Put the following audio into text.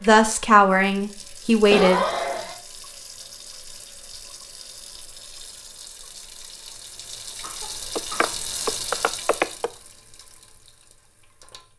Thus cowering, he waited.